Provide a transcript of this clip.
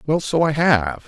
Well, so I have.